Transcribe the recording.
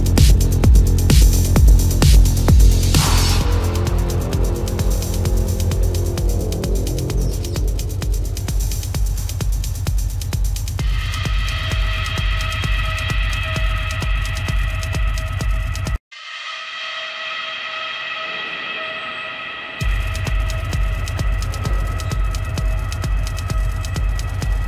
(no speech)